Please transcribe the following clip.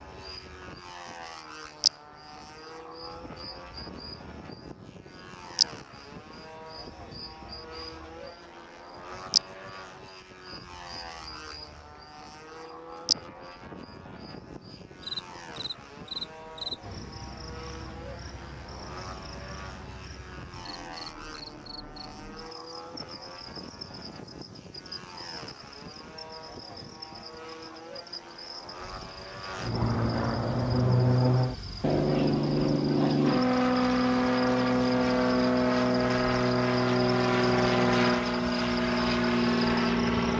(no speech)